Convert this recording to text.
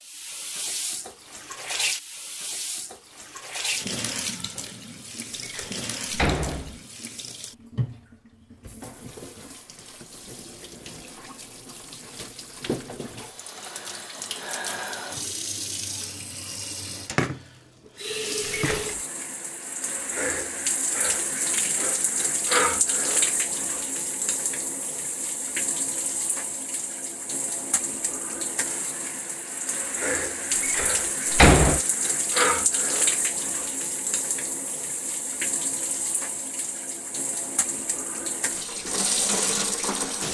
(no speech)